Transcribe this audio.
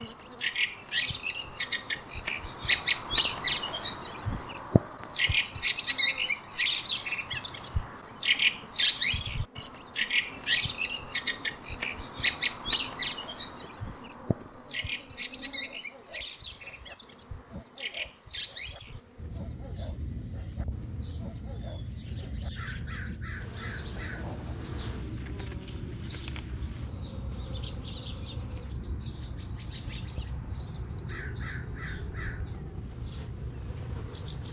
(no speech)